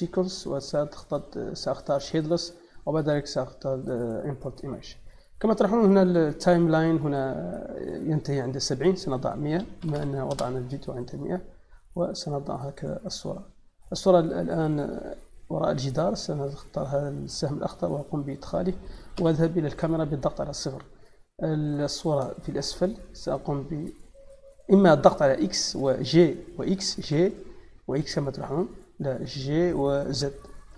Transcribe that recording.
sequence سأختار shadless وبعد ذلك سأختار import image. كما تلاحظون هنا التايم لاين هنا ينتهي عند 70. سنضع 100 بما أن وضعنا الفيديو عند 100 وسنضع هكذا الصورة الآن وراء الجدار. سنختار هذا السهم الأخضر وأقوم بإدخاله وأذهب إلى الكاميرا بالضغط على 0. الصورة في الأسفل سأقوم إما الضغط على X و J و X J و X كما تلاحظون، لا J و Z.